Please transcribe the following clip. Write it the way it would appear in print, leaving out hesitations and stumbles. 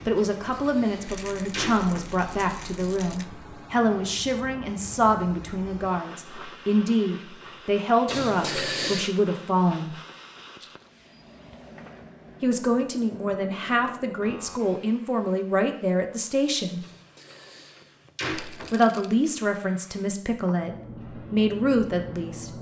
but it was a couple of minutes before her chum was brought back to the room. Helen was shivering and sobbing between the guards. Indeed, they held her up, or she would have fallen. He was going to meet more than half the great school informally right there at the station, without the least reference to Miss Picolet. Made Ruth, at least,